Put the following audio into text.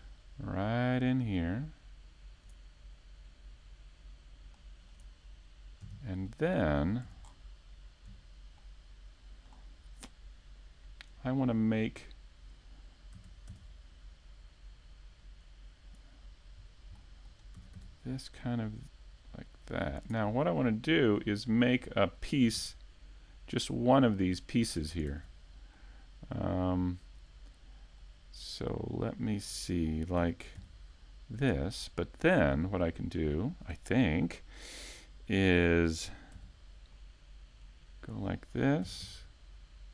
right in here. And then I want to make this kind of like that. Now what I want to do is make a piece, just one of these pieces here. So let me see, like this, but then what I can do, I think, is go like this,